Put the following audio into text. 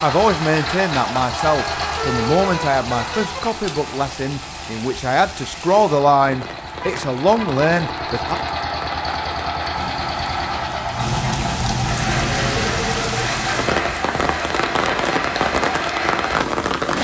I've always maintained that myself, from the moment I had my first copybook lesson, in which I had to scrawl the line, "It's a long lane, the